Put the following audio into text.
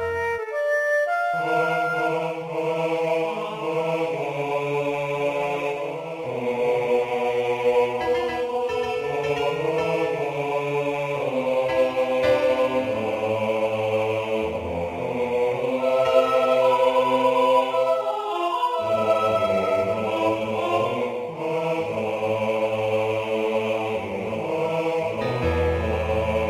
(no speech)